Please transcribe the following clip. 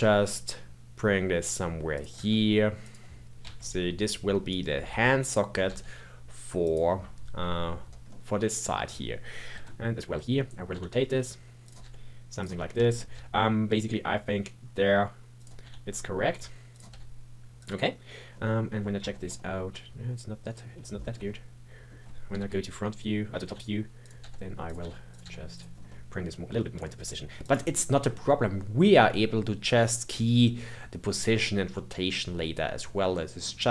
just bring this somewhere here. So this will be the hand socket for this side here, and as well here. I will rotate this, something like this. Basically, I think there it's correct. Okay, and when I check this out, no, it's not that good. When I go to front view, at the top view, then I will just bring this a little bit more into position. But it's not a problem. We are able to just key the position and rotation later as well. As it's just